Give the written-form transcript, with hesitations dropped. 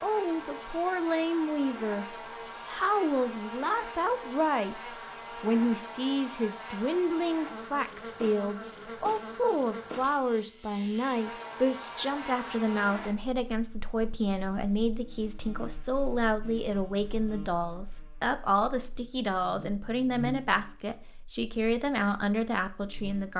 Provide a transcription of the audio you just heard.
Oh, the poor lame weaver! How will he laugh outright when he sees his dwindling flax field all full of flowers by night!" Boots jumped after the mouse and hit against the toy piano and made the keys tinkle so loudly it awakened the dolls. Up all the sticky dolls, and putting them in a basket, she carried them out under the apple tree in the garden.